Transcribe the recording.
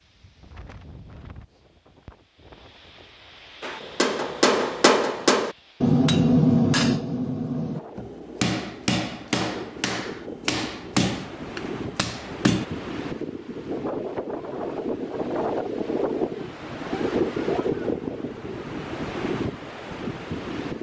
(no speech)